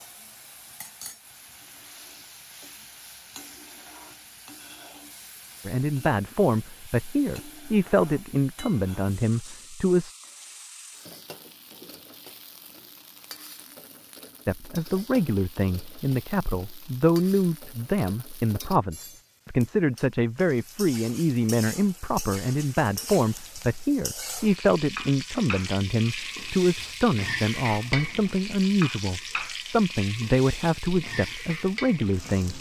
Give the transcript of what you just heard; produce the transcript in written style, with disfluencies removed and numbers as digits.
And in bad form, but here he felt it incumbent on him to accept as the regular thing in the capital, though new to them in the province. Considered such a very free and easy manner improper and in bad form, but here he felt it incumbent on him to astonish them all by something unusual, something they would have to accept as the regular thing